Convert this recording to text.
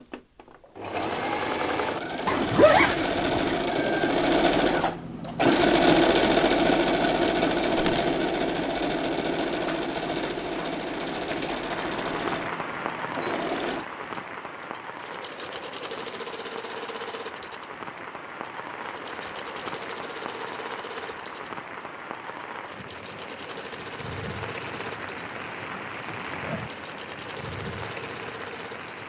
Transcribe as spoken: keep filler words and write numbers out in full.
(no speech)